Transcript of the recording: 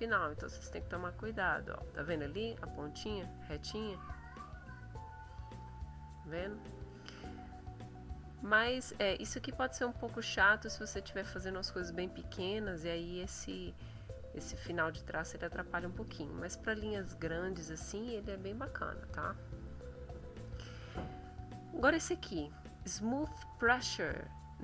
final. Então vocês têm que tomar cuidado, ó. Tá vendo ali a pontinha retinha? Vendo? Mas isso aqui pode ser um pouco chato se você estiver fazendo as coisas bem pequenas, e aí esse final de traço ele atrapalha um pouquinho, mas para linhas grandes assim ele é bem bacana, tá? Agora esse aqui, Smooth Pressure